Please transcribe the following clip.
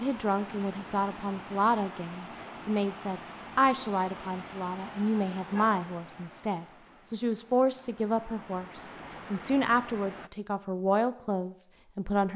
He had drunk, and when he got upon Falada again, the maid said, "I shall ride upon Falada, and you may have my horse instead." So she was forced to give up her horse, and soon afterwards to take off her royal clothes and put on